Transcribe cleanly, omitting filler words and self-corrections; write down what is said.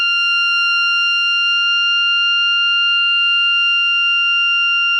(no speech)